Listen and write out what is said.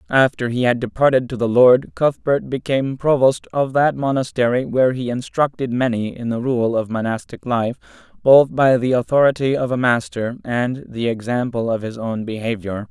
After he had departed to the Lord, Cuthbert became provost of that monastery, where he instructed many in the rule of monastic life, both by the authority of a master and the example of his own behavior.